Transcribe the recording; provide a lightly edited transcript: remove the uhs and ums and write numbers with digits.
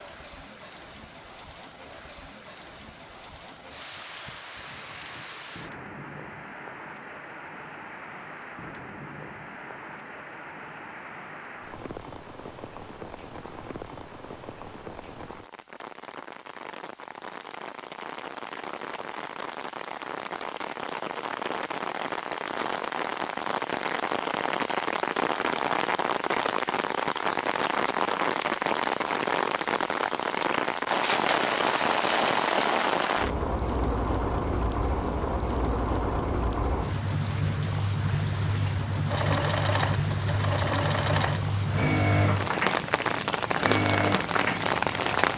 (no speech)